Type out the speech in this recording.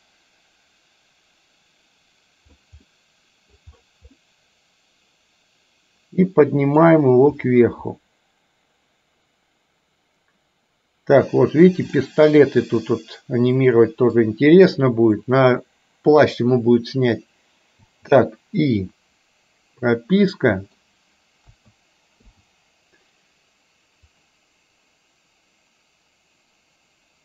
И поднимаем его кверху. Так, вот видите, пистолеты тут вот анимировать тоже интересно будет. На плащ ему будет снять. Так, и прописка.